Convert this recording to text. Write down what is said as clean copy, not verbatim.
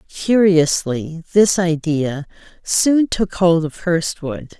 Curiously, this idea soon took hold of Hurstwood.